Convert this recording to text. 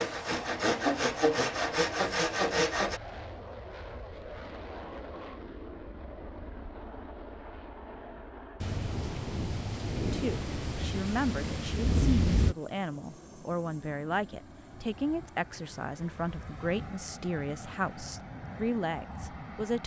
2. She remembered that she had seen this little animal, or one very like it, taking its exercise in front of the great mysterious house. 3 legs. Was a